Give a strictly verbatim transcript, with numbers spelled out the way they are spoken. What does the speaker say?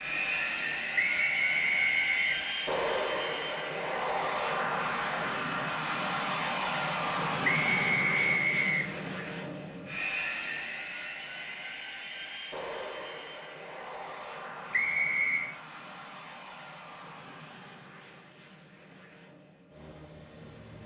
(no speech)